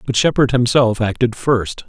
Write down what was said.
but Shepard himself acted first.